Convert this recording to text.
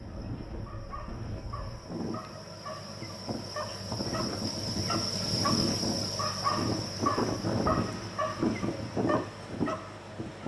(no speech)